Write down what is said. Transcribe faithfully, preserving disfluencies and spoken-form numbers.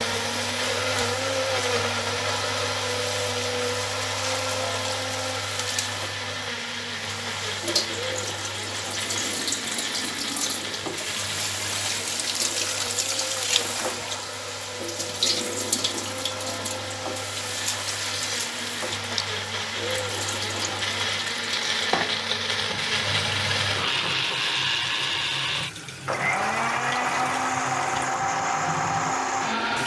(no speech)